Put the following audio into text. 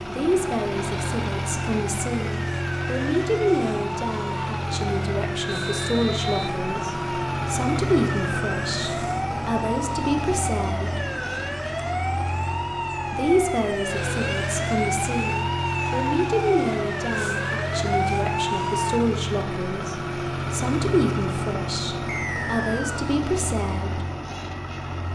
These areas of solids on the scene were immediately lowered down the hatch in the direction of the storage lockers, some to be eaten fresh, others to be preserved. These various exhibits on the scene were immediately lowered down the hatch in the direction of the storage lockers, some to be eaten fresh, others to be preserved.